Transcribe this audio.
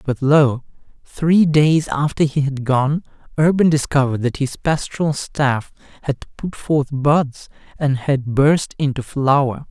But lo, 3 days after he had gone, Urban discovered that his pastoral staff had put forth buds and had burst into flower.